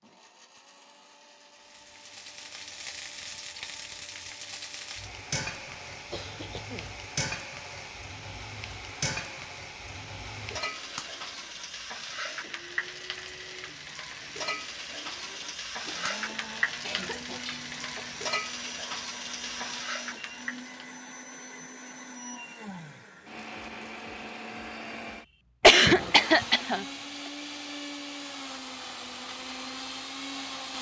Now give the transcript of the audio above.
(no speech)